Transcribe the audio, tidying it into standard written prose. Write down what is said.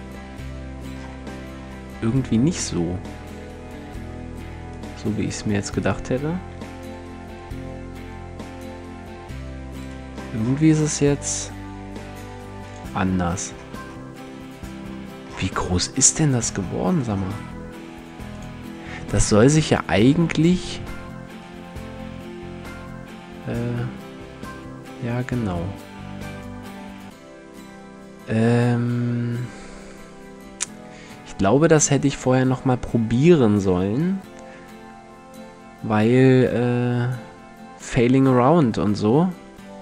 irgendwie nicht so. So wie ich es mir jetzt gedacht hätte. Irgendwie ist es jetzt anders. Wie groß ist denn das geworden, sag mal? Das soll sich ja eigentlich... ja, genau. Ich glaube, das hätte ich vorher noch mal probieren sollen. Weil, Failing Around und so.